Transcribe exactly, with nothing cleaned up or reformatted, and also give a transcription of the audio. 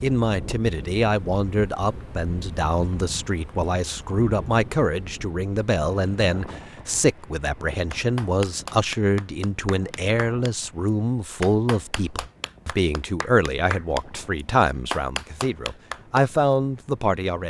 In my timidity, I wandered up and down the street while I screwed up my courage to ring the bell, and then, sick with apprehension, was ushered into an airless room full of people. Being too early, I had walked three times round the cathedral. I found the party already